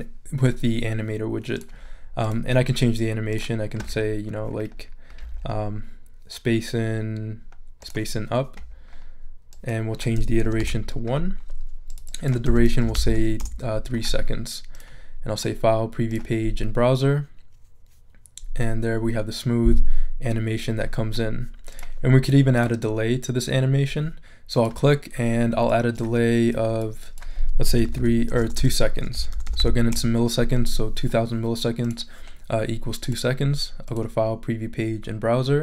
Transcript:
with the animator widget. And I can change the animation. I can say, you know, like space in up, and we'll change the iteration to 1, and the duration will say 3 seconds. And I'll say file, preview page, and browser, and there we have the smooth animation that comes in. And we could even add a delay to this animation. So I'll click and I'll add a delay of, let's say 2 seconds. So again, it's in milliseconds, so 2000 milliseconds equals 2 seconds. I'll go to file, preview page, and browser.